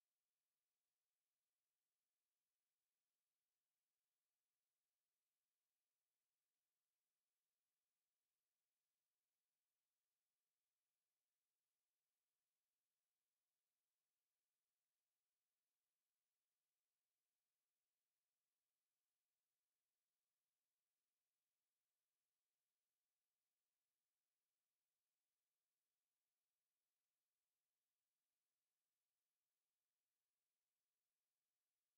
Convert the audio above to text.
(no speech)